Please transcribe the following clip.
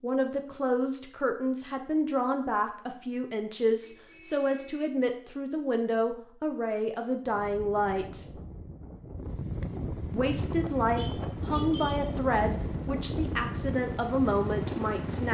One of the closed curtains had been drawn back a few inches so as to admit through the window a ray of the dying light. Wasted life hung by a thread which the accident of a moment might snap.